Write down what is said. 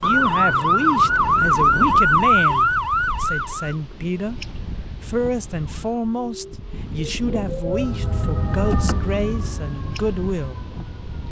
"You have wished as a wicked man," said Saint Peter. "First and foremost, you should have wished for God's grace and goodwill."